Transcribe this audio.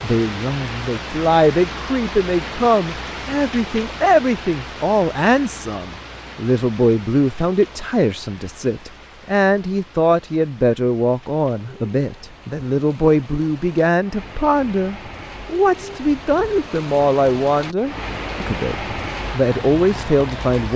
They run, they fly, they creep and they come. Everything, all and some. Little Boy Blue found it tiresome to sit, and he thought he had better walk on a bit. Then Little Boy Blue began to ponder. What's to be done with them all, I wonder? Look a bit. But had always failed to find